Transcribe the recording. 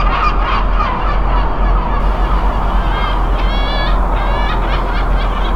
(no speech)